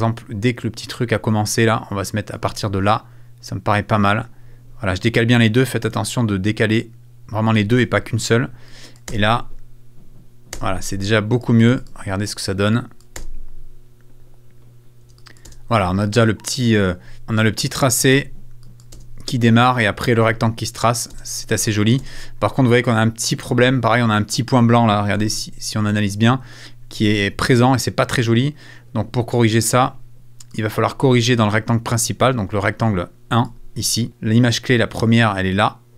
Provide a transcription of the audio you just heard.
exemple, dès que le petit truc a commencé là, on va se mettre à partir de là. Ça me paraît pas mal. Voilà, je décale bien les deux. Faites attention de décaler vraiment les deux et pas qu'une seule. Et là, voilà, c'est déjà beaucoup mieux. Regardez ce que ça donne. Voilà, on a déjà le petit tracé qui démarre et après le rectangle qui se trace. C'est assez joli. Par contre, vous voyez qu'on a un petit problème. Pareil, on a un petit point blanc là. Regardez si on analyse bien, qui est présent et c'est pas très joli. Donc pour corriger ça, il va falloir corriger dans le rectangle principal, donc le rectangle 1 ici. L'image clé, la première, elle est là.